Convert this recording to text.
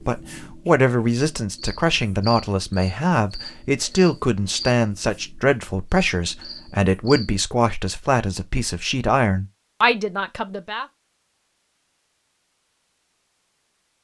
But whatever resistance to crushing the Nautilus may have, it still couldn't stand such dreadful pressures, and it would be squashed as flat as a piece of sheet iron. I did not come to Bath.